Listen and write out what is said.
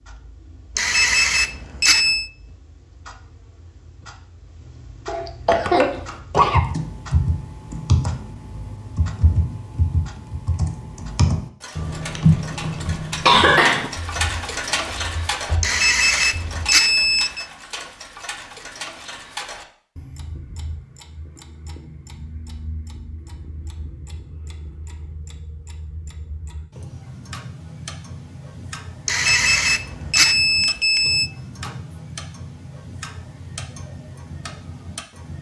(no speech)